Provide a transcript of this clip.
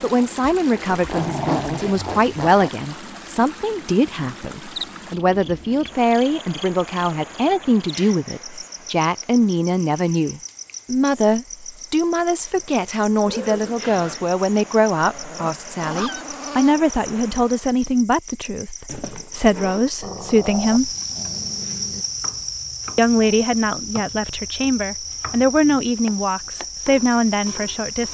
But when Simon recovered from his wounds and was quite well again, something did happen. And whether the Field Fairy and the Brindle Cow had anything to do with it, Jack and Nina never knew. "Mother, do mothers forget how naughty their little girls were when they grow up?" asked Sally. "I never thought you had told us anything but the truth," said Rose, soothing him. The young lady had not yet left her chamber, and there were no evening walks, save now and then for a short distance.